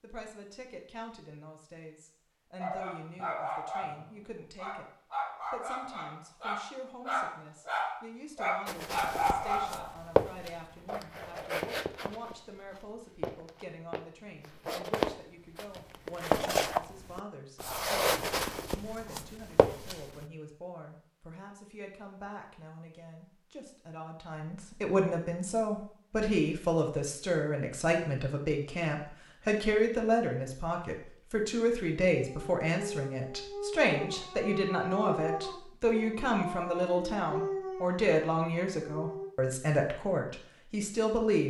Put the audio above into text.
The price of a ticket counted in those days, and though you knew of the train, you couldn't take it. But sometimes, from sheer homesickness, you used to wander to the station on a Friday afternoon after work and watch the Mariposa people getting on the train and wish that you could go. One of Charles's fathers, more than 200 years old when he was born. Perhaps if you had come back now and again, just at odd times, it wouldn't have been so. But he, full of the stir and excitement of a big camp, had carried the letter in his pocket for 2 or 3 days before answering it. Strange that you did not know of it, though you come from the little town, or did long years ago. And at court, he still believed